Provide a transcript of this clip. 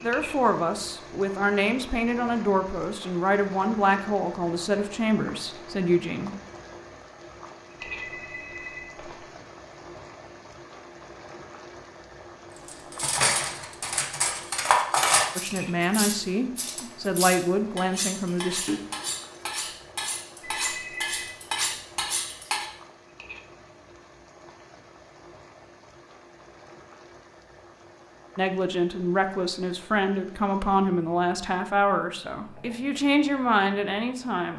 There are 4 of us, with our names painted on a doorpost in right of one black hole called a set of chambers, said Eugene. Fortunate man, I see, said Lightwood, glancing from the distance. Negligent and reckless, and his friend had come upon him in the last half hour or so. If you change your mind at any time,